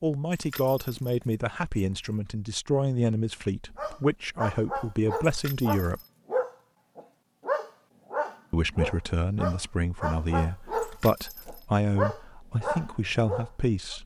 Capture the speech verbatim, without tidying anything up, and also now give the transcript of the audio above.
Almighty God has made me the happy instrument in destroying the enemy's fleet, which I hope will be a blessing to Europe. He wished me to return in the spring for another year, but, I own, I think we shall have peace.